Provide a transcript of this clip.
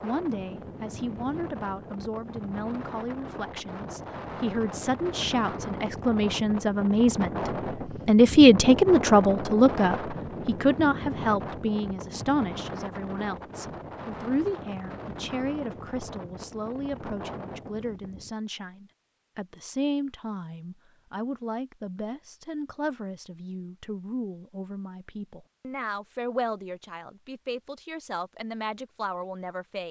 One day, as he wandered about absorbed in melancholy reflections, he heard sudden shouts and exclamations of amazement, and if he had taken the trouble to look up he could not have helped being as astonished as everyone else. For through the air a chariot of crystal was slowly approaching which glittered in the sunshine. "At the same time I would like the best and cleverest of you to rule over my people." "Now farewell, dear child. Be faithful to yourself and the magic flower will never fade.